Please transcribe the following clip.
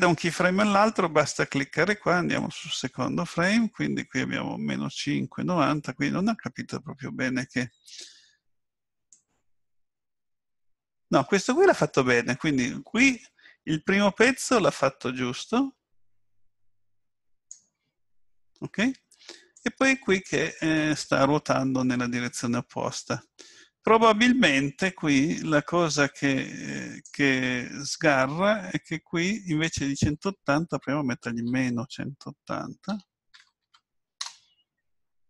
Da un keyframe all'altro basta cliccare qua, andiamo sul secondo frame, quindi qui abbiamo meno 5,90, quindi non ho capito proprio bene che... No, questo qui l'ha fatto bene, quindi qui il primo pezzo l'ha fatto giusto, ok? E poi qui che sta ruotando nella direzione opposta. Probabilmente qui la cosa che sgarra è che qui invece di 180 proviamo a mettergli meno 180.